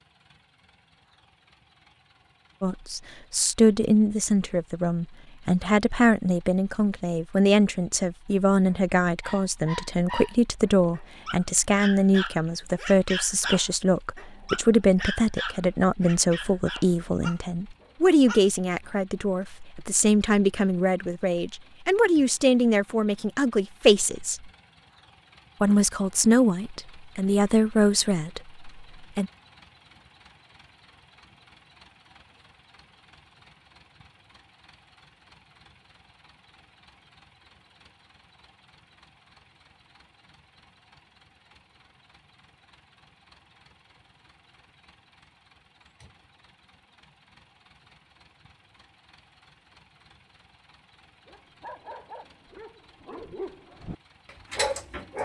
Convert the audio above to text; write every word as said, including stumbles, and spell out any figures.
stood in the centre of the room, and had apparently been in conclave when the entrance of Yvonne and her guide caused them to turn quickly to the door and to scan the newcomers with a furtive, suspicious look, which would have been pathetic had it not been so full of evil intent. "What are you gazing at?" cried the dwarf, at the same time becoming red with rage. "And what are you standing there for, making ugly faces?" One was called Snow White, and the other Rose Red. And